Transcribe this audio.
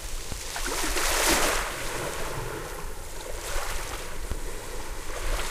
(no speech)